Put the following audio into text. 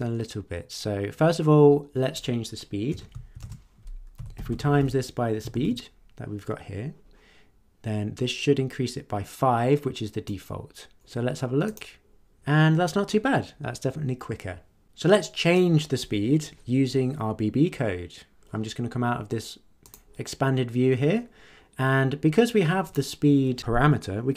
a little bit. So first of all, let's change the speed. If we times this by the speed that we've got here, then this should increase it by 5, which is the default. So let's have a look. And that's not too bad. That's definitely quicker. So let's change the speed using our BB code. I'm just going to come out of this expanded view here. And because we have the speed parameter, we